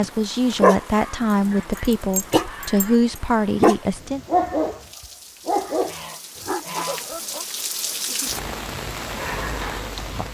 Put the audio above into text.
as was usual at that time with the people to whose party he ostensibly.